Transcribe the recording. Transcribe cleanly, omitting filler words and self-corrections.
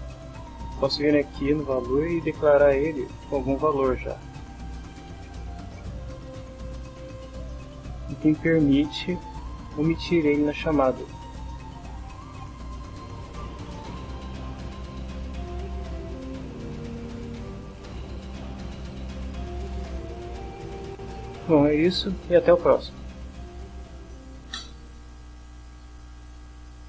Posso vir aqui no valor e declarar ele com algum valor já. Item permite omitir ele na chamada. Bom, é isso e até o próximo.